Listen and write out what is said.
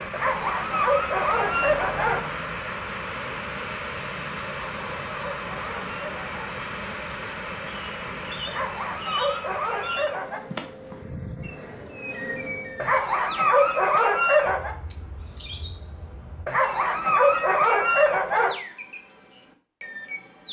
(no speech)